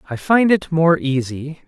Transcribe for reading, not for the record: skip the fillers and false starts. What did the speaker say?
I find it more easy